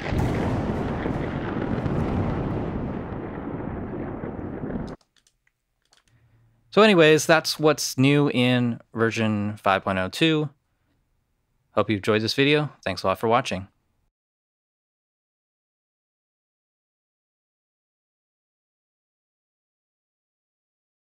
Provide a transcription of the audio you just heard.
So anyways, that's what's new in version 5.02. Hope you enjoyed this video. Thanks a lot for watching.